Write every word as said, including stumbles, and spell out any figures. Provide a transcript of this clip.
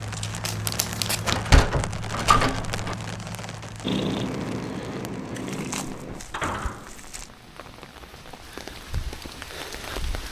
(no speech)